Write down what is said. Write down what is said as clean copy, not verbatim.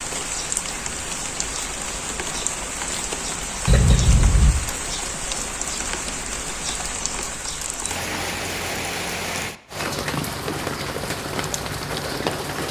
(no speech)